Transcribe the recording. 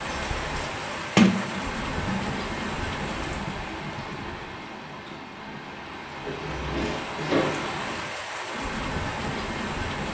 (no speech)